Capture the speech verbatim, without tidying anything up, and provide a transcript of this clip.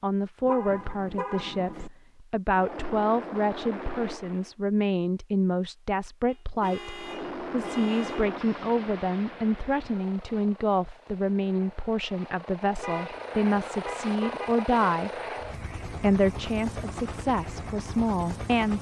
on the forward part of the ship, about twelve wretched persons remained in most desperate plight, the seas breaking over them and threatening to engulf the remaining portion of the vessel. They must succeed or die, and their chance of success was small. And